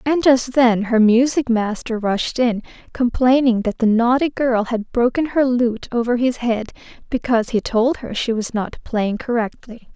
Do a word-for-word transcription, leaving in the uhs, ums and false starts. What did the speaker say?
And just then her music master rushed in, complaining that the naughty girl had broken her lute over his head because he told her she was not playing correctly.